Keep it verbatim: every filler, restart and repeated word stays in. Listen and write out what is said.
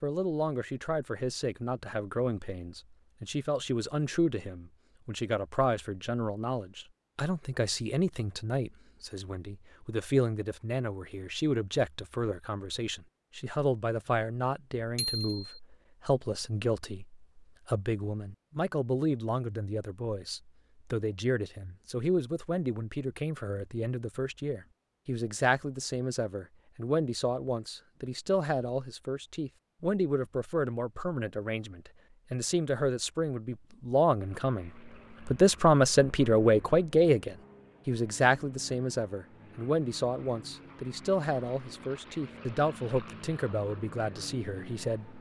For a little longer she tried for his sake not to have growing pains, and she felt she was untrue to him when she got a prize for general knowledge. "I don't think I see anything tonight," says Wendy, with a feeling that if Nana were here she would object to further conversation. She huddled by the fire, not daring to move, helpless and guilty. A big woman. Michael believed longer than the other boys, though they jeered at him, so he was with Wendy when Peter came for her at the end of the first year. He was exactly the same as ever, and Wendy saw at once that he still had all his first teeth. Wendy would have preferred a more permanent arrangement, and it seemed to her that spring would be long in coming. But this promise sent Peter away quite gay again. He was exactly the same as ever, and Wendy saw at once that he still had all his first teeth. The doubtful hope that Tinker Bell would be glad to see her, he said,